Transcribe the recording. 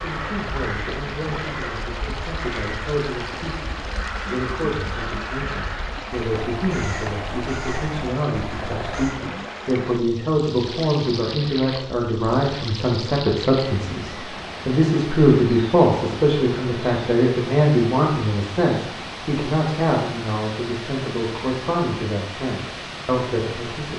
Therefore, the intelligible forms of our intellect are derived from some separate substances. And this is proved to be false, especially from the fact that if a man be wanting in a sense, he cannot have knowledge of the sensible corresponding to that sense.